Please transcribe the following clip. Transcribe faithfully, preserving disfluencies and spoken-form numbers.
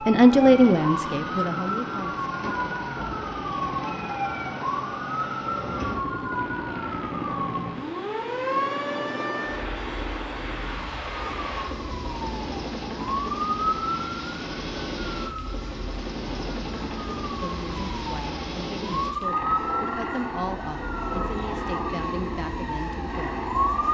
An undulating landscape with a homely farmstead. Losing his wife and hating his children, who cut them all off, and send the estate bounding back again to the Philippines.